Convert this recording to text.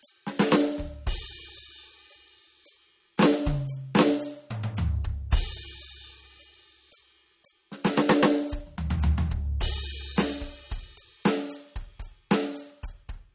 (no speech)